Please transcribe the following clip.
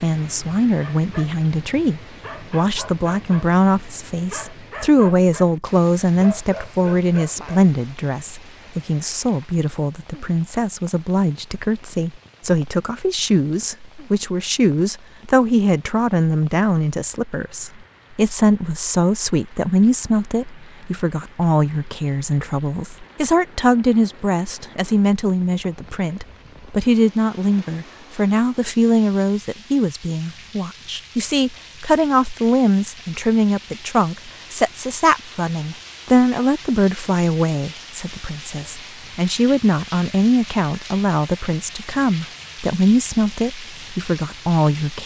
and the swineherd went behind a tree, washed the black and brown off his face, threw away his old clothes, and then stepped forward in his splendid dress, looking so beautiful that the princess was obliged to curtsy. So he took off his shoes, which were shoes, though he had trodden them down into slippers. Its scent was so sweet that when you smelt it, you forgot all your cares and troubles. His heart tugged in his breast as he mentally measured the print, but he did not linger, for now the feeling arose that he was being watched. You see, cutting off the limbs and trimming up the trunk sets the sap running. "Then let the bird fly away," said the princess, and she would not on any account allow the prince to come, that when you smelt it, you forgot all your